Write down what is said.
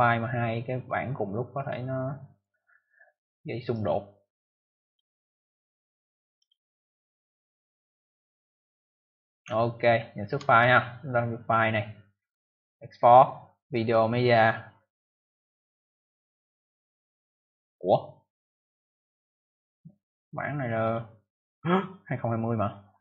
file mà hai cái bản cùng lúc có thể nó gây xung đột. Ok, nhận xuất file ha, chúng ta view file này, export video media. Ủa, bản này là 2020 mà.